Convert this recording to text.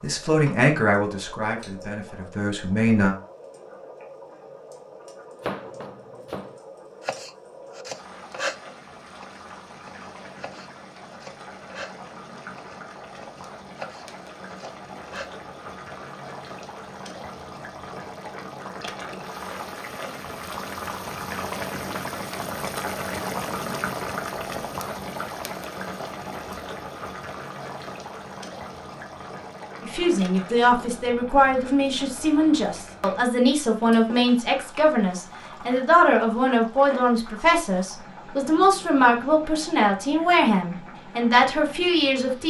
This floating anchor I will describe for the benefit of those who may not. Refusing if the office they required of me should seem unjust. As the niece of one of Maine's ex-governors and the daughter of one of Boydorn's professors, was the most remarkable personality in Wareham, and that her few years of teaching